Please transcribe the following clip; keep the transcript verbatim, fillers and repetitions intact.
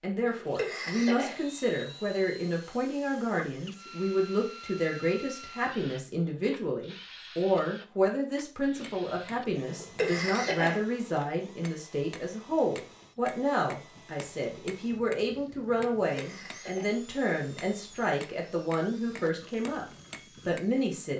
and therefore we must consider whether in appointing our guardians we would look to their greatest happiness individually, or whether this principle of happiness does not rather reside in the state as a whole. What now, I said, if he were able to run away and then turn and strike at the one who first came up? But Minie said